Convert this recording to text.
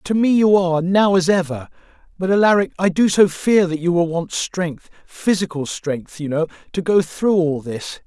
To me you are, now as ever. But Alaric, I do so fear that you will want strength, physical strength, to go through all this.